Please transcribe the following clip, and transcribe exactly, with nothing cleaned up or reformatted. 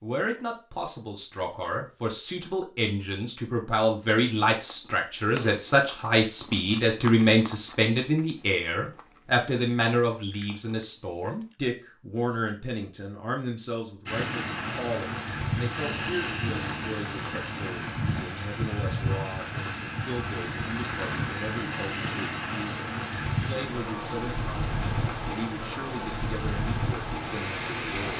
Were it not possible, Strokar, for suitable engines to propel very light structures at such high speed as to remain suspended in the air, after the manner of leaves in a storm? Dick, Warner, and Pennington armed themselves with rifles and callers, and they felt fiercely as the boys were pressed forward. These things nevertheless were on, and if the hillbills would depart with every party safe to do so. Slade was his southern confidant, and he would surely get together any forces then necessary.